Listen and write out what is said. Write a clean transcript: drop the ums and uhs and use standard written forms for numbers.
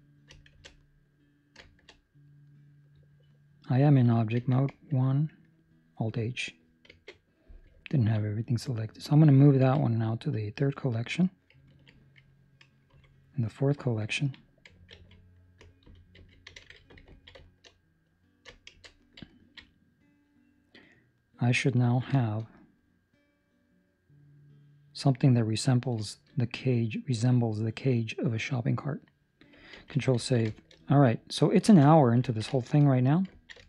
I am in object mode 1, Alt H. Didn't have everything selected. So I'm going to move that one now to the 3rd collection and the 4th collection. I should now have something that resembles the cage of a shopping cart. Control save. All right, so it's an hour into this whole thing right now.